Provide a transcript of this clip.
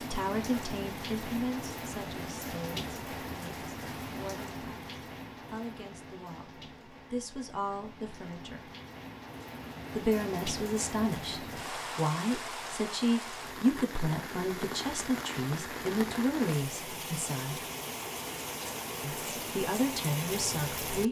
The tower contained implements such as spades, plates, wooden pipes, hung against the wall. This was all the furniture. The Baroness was astonished. "Why," said she, "you could plant one of the chestnut trees in the Tuileries," he sighed. The other 10 were sunk 3